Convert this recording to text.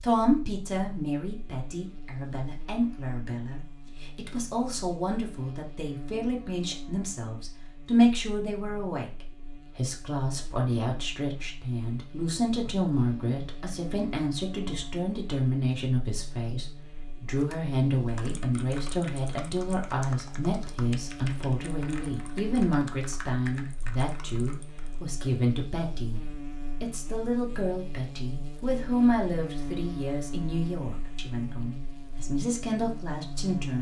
Tom, Peter, Mary, Patty, Arabella, and Clarabella. It was all so wonderful that they fairly pinched themselves to make sure they were awake. His clasp on the outstretched hand loosened until Margaret, as if in answer to the stern determination of his face, drew her hand away and raised her head until her eyes met his unfalteringly. Even Margaret's time, that too, was given to Patty. "It's the little girl, Patty, with whom I lived 3 years in New York," she went on, as Mrs. Kendall clasped in turn